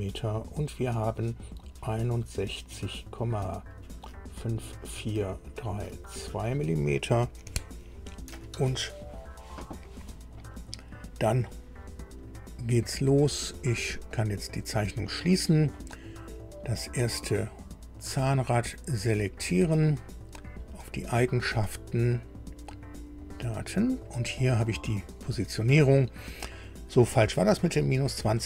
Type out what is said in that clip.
und wir haben 61,5432 mm und dann geht's los. Ich kann jetzt die Zeichnung schließen, das erste Zahnrad selektieren, auf die Eigenschaften, Daten, und hier habe ich die Positionierung. So falsch war das mit dem -20.